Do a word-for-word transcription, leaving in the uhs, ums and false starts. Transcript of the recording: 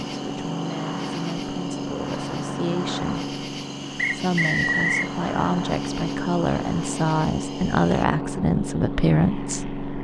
between men is an principle of association. Some men classify objects by color and size and other accidents of appearance.